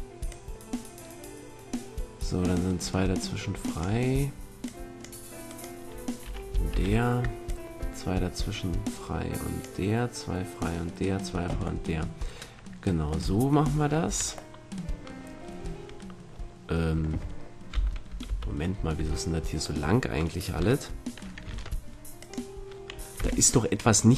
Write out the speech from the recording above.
So, dann sind 2 dazwischen frei. Der, 2 dazwischen frei und der, 2 frei und der, 2 frei und der. Genau, so machen wir das. Moment mal, wieso ist denn das hier so lang eigentlich alles? Da ist doch etwas nicht